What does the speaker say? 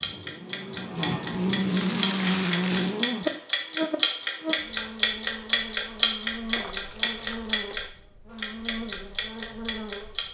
(no speech)